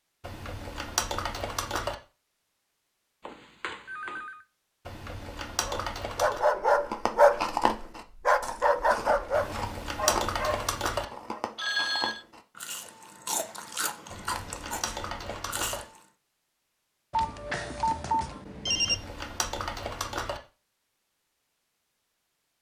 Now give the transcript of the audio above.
(no speech)